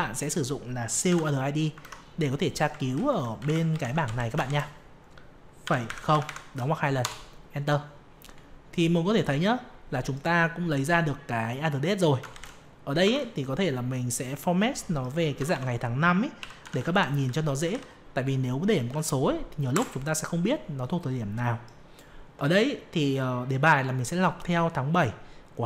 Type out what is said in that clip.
bạn sẽ sử dụng là CURID để có thể tra cứu ở bên cái bảng này các bạn nha. Phẩy 0 đóng ngoặc 2 lần, Enter. Thì mình có thể thấy nhá, là chúng ta cũng lấy ra được cái address rồi. Ở đây ấy, thì có thể là mình sẽ format nó về cái dạng ngày tháng năm ấy, để các bạn nhìn cho nó dễ. Tại vì nếu để một con số ấy, thì nhiều lúc chúng ta sẽ không biết nó thuộc thời điểm nào. Ở đây thì đề bài là mình sẽ lọc theo tháng 7